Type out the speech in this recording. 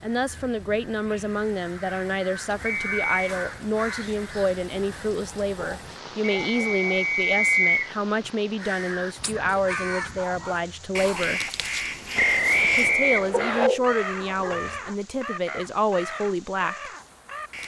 And thus from the great numbers among them that are neither suffered to be idle, nor to be employed in any fruitless labor, you may easily make the estimate how much may be done in those few hours in which they are obliged to labor. His tail is even shorter than Yowler's, and the tip of it is always wholly black.